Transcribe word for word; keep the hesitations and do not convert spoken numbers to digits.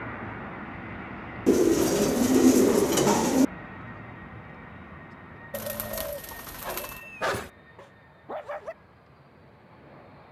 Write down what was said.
(no speech)